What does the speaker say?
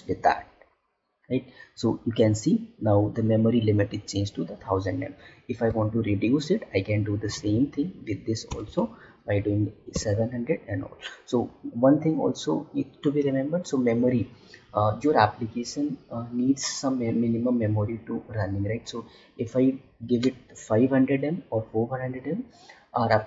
with that, right? So you can see now the memory limit is changed to the 1000 M. If I want to reduce it, I can do the same thing with this also by doing 700 and all. So one thing also needs to be remembered, so memory, your application needs some minimum memory to running, right? So if I give it 500 M or 400 M, our